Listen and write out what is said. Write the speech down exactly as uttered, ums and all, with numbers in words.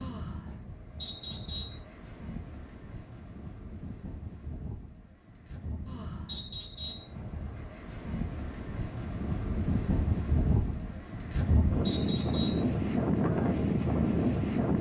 (no speech)